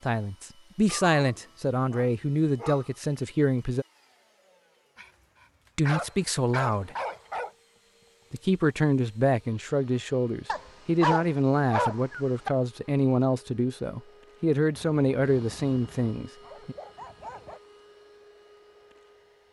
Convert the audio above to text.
Silence. Be silent, said Andre, who knew the delicate sense of hearing possessed. Do not speak so loud. The keeper turned his back and shrugged his shoulders. He did not even laugh at what would have caused anyone else to do so. He had heard so many utter the same things.